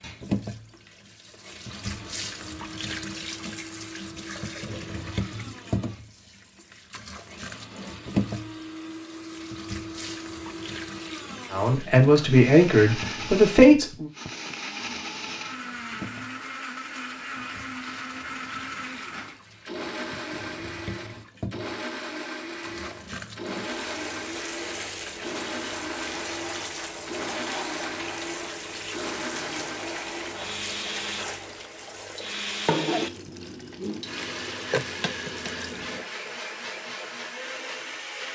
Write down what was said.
And was to be anchored, but the fates